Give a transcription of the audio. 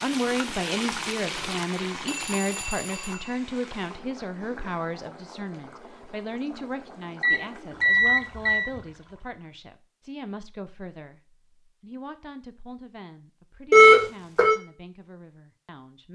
Unworried by any fear of calamity, each marriage partner can turn to account his or her powers of discernment by learning to recognize the assets as well as the liabilities of the partnership. Sia must go further. And he walked on to Pont-Aven, a pretty little town built on the bank of a river.